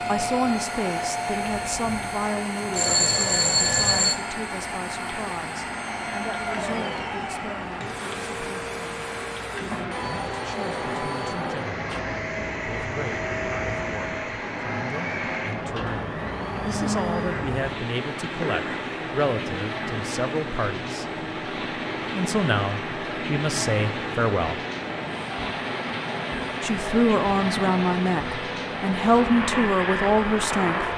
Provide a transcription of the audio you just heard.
I saw in his face that he had some vile motive of his own in trying to take us by surprise, and that the result of the experiment was This is all that we have been able to collect relative to the several parties. And so now, we must say farewell. She threw her arms round my neck and held me to her with all her strength.